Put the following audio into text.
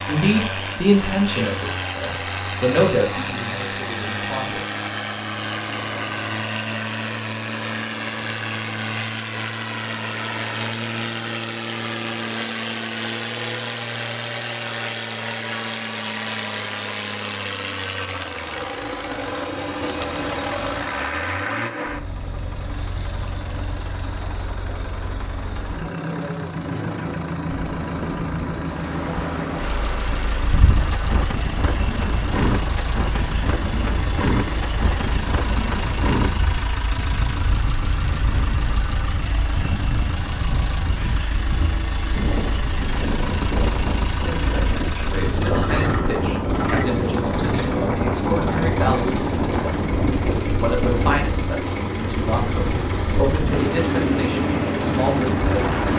Indeed, the intention of this is there, though no doubt you two never figured it in your pocket. One of the finest specimens in Sulaco, open for the dispensation of the small doses of